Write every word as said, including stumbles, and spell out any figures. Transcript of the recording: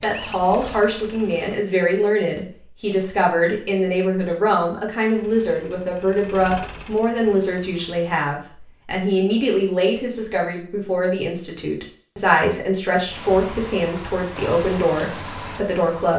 That tall, harsh-looking man is very learned. He discovered, in the neighborhood of Rome, a kind of lizard with a vertebra more than lizards usually have, and he immediately laid his discovery before the Institute, his eyes, and stretched forth his hands towards the open door, but the door closed.